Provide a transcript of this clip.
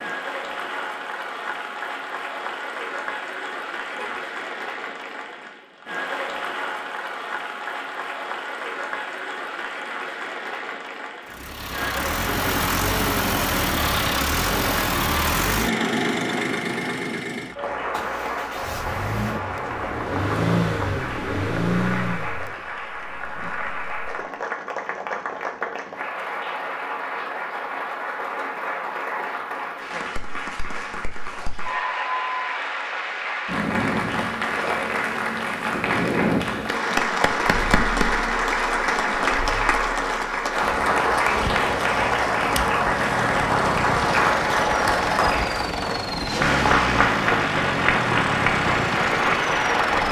(no speech)